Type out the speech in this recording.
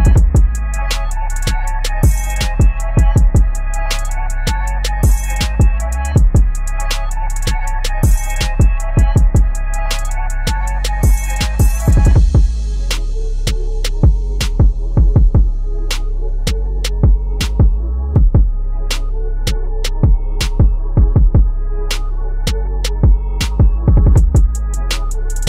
(no speech)